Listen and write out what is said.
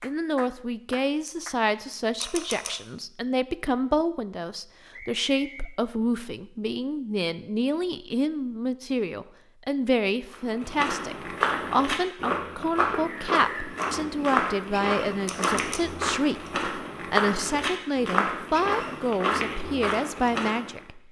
In the north, we gaze aside to such projections, and they become bow windows, the shape of roofing being then nearly immaterial and very fantastic. Often a conical cap is interrupted by an exultant shriek, and a second later 5 goals appeared as by magic.